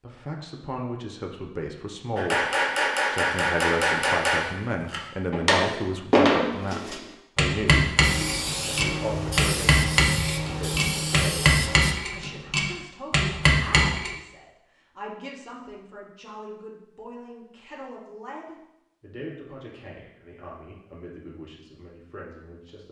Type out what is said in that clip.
Effects upon which his hopes were based were small, Jackson had less than 5,000 men, and in the north he was one man. He knew. I'd give something for a jolly good boiling kettle of lead. The day of departure came, and the army, amid the good wishes of many friends in Winchester,